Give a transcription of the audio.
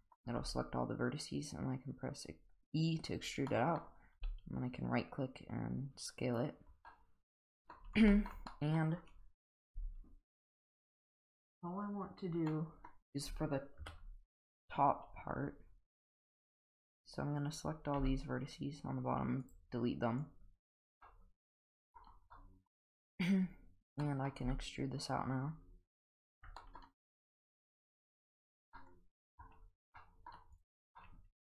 It'll select all the vertices, and I can press E to extrude it out. And then I can right click and scale it. And all I want to do is for the top part. So I'm going to select all these vertices on the bottom, delete them. And I can extrude this out now.